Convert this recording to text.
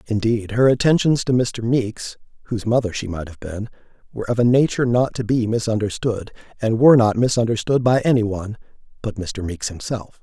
Indeed, her attentions to Mr. Meeks, whose mother she might have been, were of a nature not to be misunderstood, and were not misunderstood by anyone but Mr. Meeks himself.